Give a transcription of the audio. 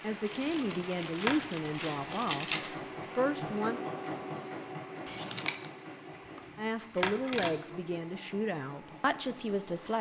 As the candy began to loosen and drop off, first one, last the little legs began to shoot out. Much as he was disliked,